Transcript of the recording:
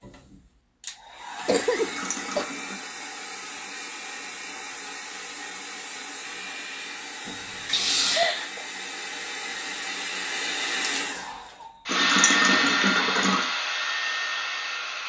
(no speech)